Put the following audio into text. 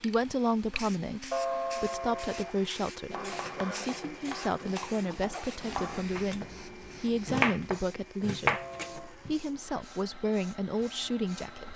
He went along the promenade, but stopped at the first shelter, and seating himself in the corner best protected from the wind, he examined the book at leisure. He himself was wearing an old shooting jacket,